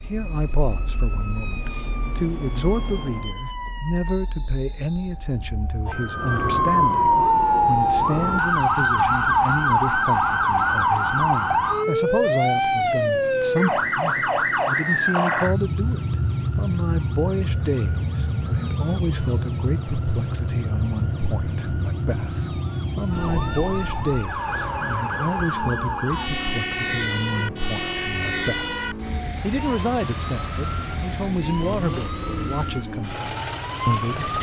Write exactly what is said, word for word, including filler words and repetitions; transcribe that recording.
Here I pause for one moment to exhort the reader never to pay any attention to his understanding when it stands in opposition to any other faculty of his mind. I suppose I ought to have done something. I didn't see any call to do it. From my boyish days I had always felt a great perplexity on one point. Macbeth. From my boyish days I had always felt a great perplexity on one point. Macbeth. He didn't reside at Stamford. His home was in Waterbury, where watches come from.